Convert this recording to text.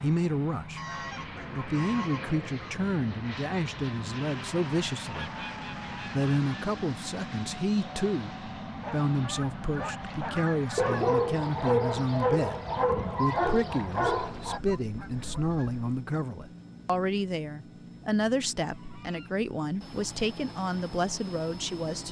He made a rush, but the angry creature turned and dashed at his leg so viciously that in a couple of seconds he, too, found himself perched precariously on the canopy of his own bed, with Prick Ears spitting and snarling on the coverlet. Already there, another step, and a great one, was taken on the blessed road she was to